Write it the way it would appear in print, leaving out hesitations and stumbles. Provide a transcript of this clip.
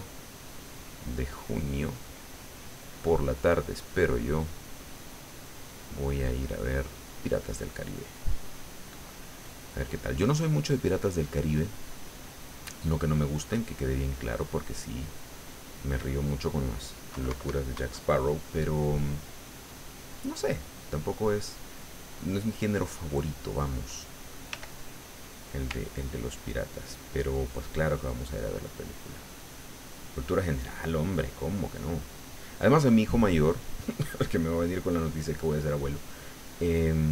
de junio por la tarde, espero yo, voy a ir a ver Piratas del Caribe. A ver qué tal. Yo no soy mucho de Piratas del Caribe, no que no me gusten, que quede bien claro, porque sí me río mucho con las locuras de Jack Sparrow, pero no sé, tampoco no es mi género favorito, vamos, el de los piratas. Pero pues claro que vamos a ir a ver la película. Cultura general, hombre, ¿cómo que no? Además, a mi hijo mayor, que me va a venir con la noticia que voy a ser abuelo,